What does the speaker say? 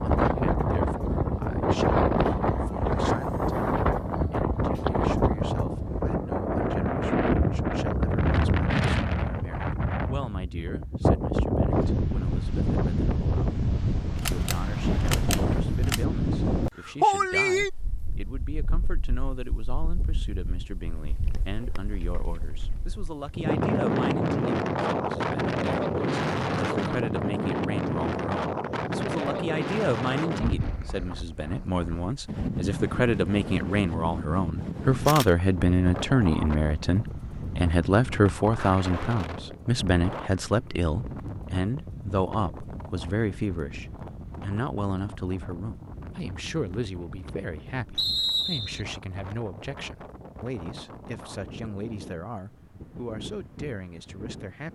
On the other hand, therefore, I shall be silent, and do you assure yourself that no ungenerous revenge shall ever pass by concerning Mary? Well, my dear, said Mr. Bennet, when Elizabeth had read the novel out, your daughter should have the most fit of ailments. If she should die, it would be a comfort to know that it was all in pursuit of Mr. Bingley, and under your orders. This was a lucky idea of mine, indeed. The credit of making it rain on her own. This was a lucky idea of mine, indeed, said Mrs. Bennet more than once, as if the credit of making it rain were all her own. Her father had been an attorney in Meryton, and had left her £4,000. Miss Bennet had slept ill, and, though up, was very feverish, and not well enough to leave her room. I am sure Lizzie will be very happy. I am sure she can have no objection. Ladies, if such young ladies there are, who are so daring as to risk their happiness